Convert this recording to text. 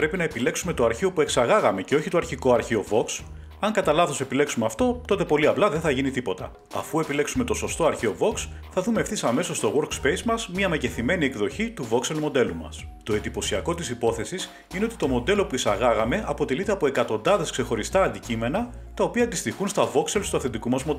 Πρέπει να επιλέξουμε το αρχείο που εξαγάγαμε και όχι το αρχικό αρχείο Vox. Αν κατά λάθος επιλέξουμε αυτό, τότε πολύ απλά δεν θα γίνει τίποτα. Αφού επιλέξουμε το σωστό αρχείο Vox, θα δούμε ευθύς αμέσως στο workspace μας μια μεγεθυμένη εκδοχή του voxel μοντέλου μας. Το εντυπωσιακό της υπόθεσης είναι ότι το μοντέλο που εισαγάγαμε αποτελείται από εκατοντάδες ξεχωριστά αντικείμενα, τα οποία αντιστοιχούν στα voxels του αυθεντικού μας μοντέλου.